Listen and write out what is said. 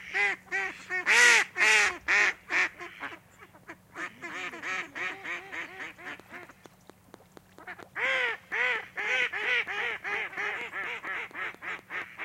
(no speech)